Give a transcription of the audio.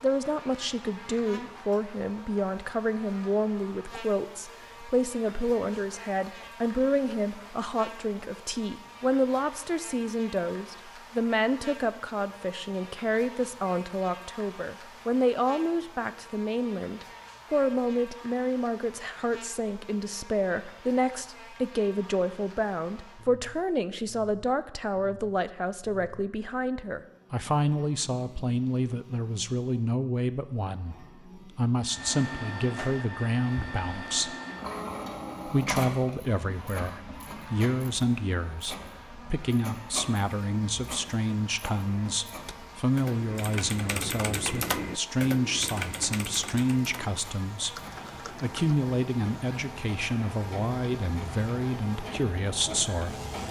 There was not much she could do for him beyond covering him warmly with quilts, placing a pillow under his head, and brewing him a hot drink of tea. When the lobster season dozed, the men took up cod fishing and carried this on till October. When they all moved back to the mainland, for a moment Mary Margaret's heart sank in despair. The next it gave a joyful bound, for turning she saw the dark tower of the lighthouse directly behind her. I finally saw plainly that there was really no way but one. I must simply give her the grand bounce. We traveled everywhere, years and years, picking up smatterings of strange tongues, familiarizing ourselves with strange sights and strange customs, accumulating an education of a wide and varied and curious sort.